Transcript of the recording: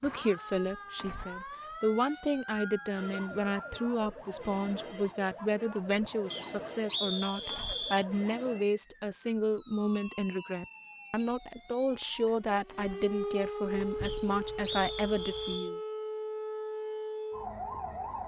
"Look here, Philip," she said, "the one thing I determined when I threw up the sponge was that whether the venture was a success or not, I'd never waste a single moment in regret. I'm not at all sure that I didn't care for him as much as I ever did for you."